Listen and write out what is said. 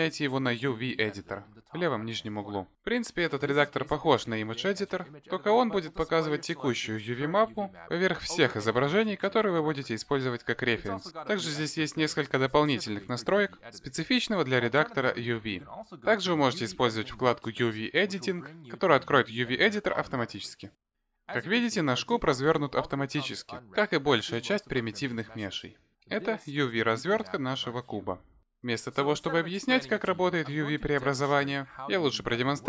найти его на UV Editor в левом нижнем углу. В принципе, этот редактор похож на Image Editor, только он будет показывать текущую UV-мапу поверх всех изображений, которые вы будете использовать как референс. Также здесь есть несколько дополнительных настроек, специфичного для редактора UV. Также вы можете использовать вкладку UV Editing, которая откроет UV Editor автоматически. Как видите, наш куб развернут автоматически, как и большая часть примитивных мешей. Это UV-развертка нашего куба. Вместо того, чтобы объяснять, как работает UV-преобразование, я лучше продемонстрирую.